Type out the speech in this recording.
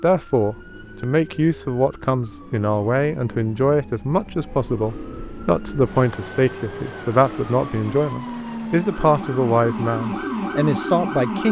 Therefore, to make use of what comes in our way and to enjoy it as much as possible, not to the point of satiety, for that would not be enjoyment, is the part of a wise man. And is sought by